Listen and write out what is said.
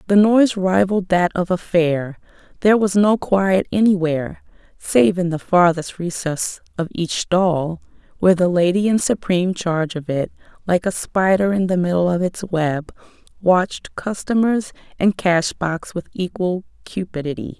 The noise rivaled that of a fair. There was no quiet anywhere, save in the farthest recess of each stall, where the lady in supreme charge of it, like a spider in the middle of its web, watched customers and cash box with equal cupidity.